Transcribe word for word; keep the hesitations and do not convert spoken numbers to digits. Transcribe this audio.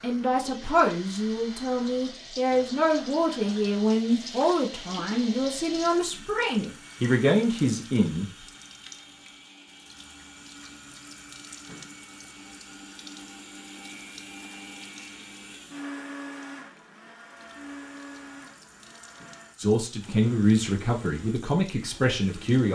And I suppose you will tell me there is no water here when all the time you're sitting on a spring. He regained his inn exhausted Kangaroo's recovery with a comic expression of curiosity.